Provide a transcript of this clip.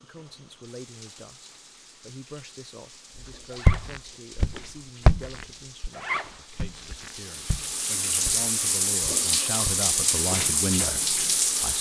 The contents were laden with dust, but he brushed this off and disclosed a quantity of exceedingly delicate instruments. Kate's disappearance. When he had gone to the lure and shouted up at the lighted window, I